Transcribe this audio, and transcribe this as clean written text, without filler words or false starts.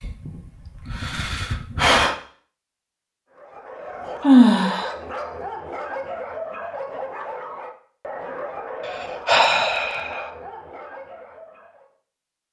(no speech)